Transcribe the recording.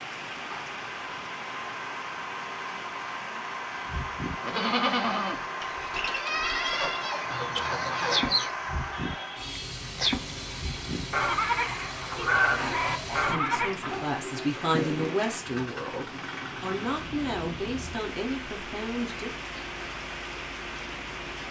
And the social classes we find in the Western world are not now based on any profound difference.